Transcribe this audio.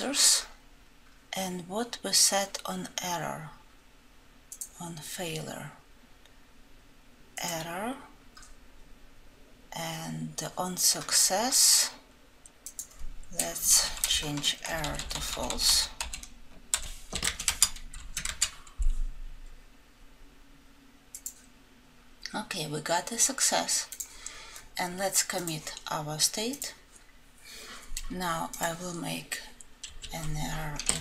and what we set on error, on failure, error, and on success let's change error to false. Okay, we got a success, and let's commit our state. Now I will make an error